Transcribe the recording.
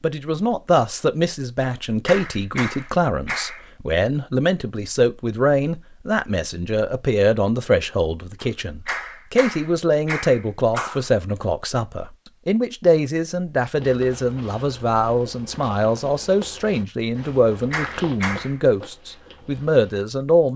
But it was not thus that Mrs. Batch and Katy greeted Clarence, when, lamentably soaked with rain, that messenger appeared on the threshold of the kitchen. Katy was laying the tablecloth for 7 o'clock supper, in which daisies and daffodillies and lovers' vows and smiles are so strangely interwoven with tombs and ghosts, with murders and all